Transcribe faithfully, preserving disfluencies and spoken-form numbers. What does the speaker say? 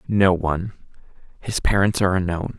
No one. His parents are unknown.